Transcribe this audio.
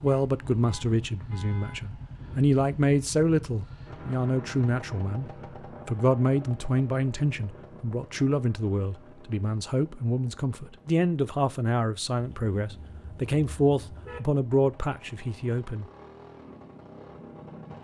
Well, but good Master Richard, resumed Matcher, and ye like maids so little, ye are no true natural man. For God made them twain by intention, and brought true love into the world, to be man's hope and woman's comfort. At the end of half an hour of silent progress, they came forth upon a broad patch of heathy open.